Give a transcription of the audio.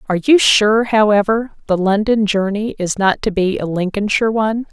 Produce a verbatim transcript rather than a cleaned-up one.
Are you sure, however, the London journey is not to be a Lincolnshire one?